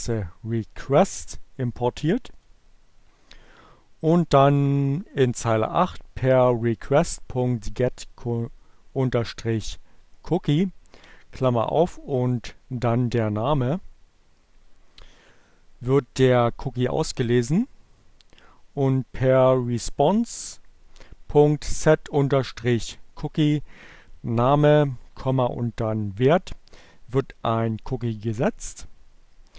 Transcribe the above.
Request importiert und dann in Zeile 8 per request.get_cookie, Klammer auf und dann der Name, wird der Cookie ausgelesen und per response.set_cookie, Name, Komma und dann Wert wird ein Cookie gesetzt.